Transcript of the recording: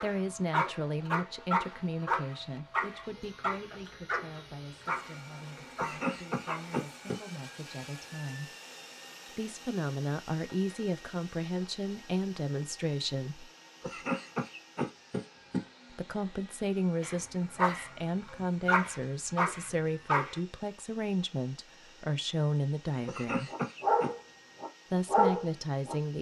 There is naturally much intercommunication, which would be greatly curtailed by a system having to transmit only a single message at a time. These phenomena are easy of comprehension and demonstration. The compensating resistances and condensers necessary for a duplex arrangement are shown in the diagram. Thus magnetizing the